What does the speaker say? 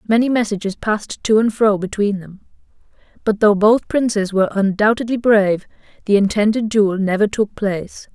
Many messages passed to and fro between them. But though both princes were undoubtedly brave, the intended duel never took place.